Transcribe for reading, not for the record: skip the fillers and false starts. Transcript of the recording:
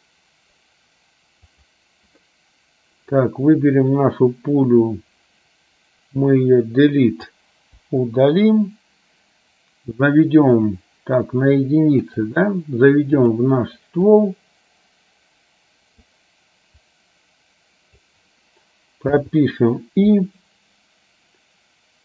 Так, выберем нашу пулю. Мы ее delete удалим. Заведем так на единицы, да? Заведем в наш ствол. Пропишем и